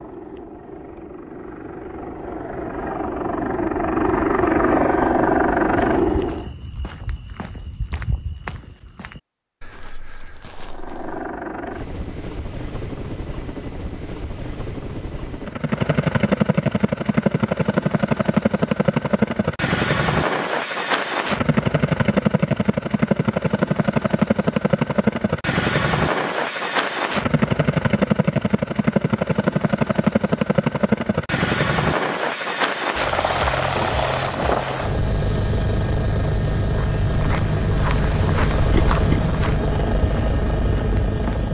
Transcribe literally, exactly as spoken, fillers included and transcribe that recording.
(no speech)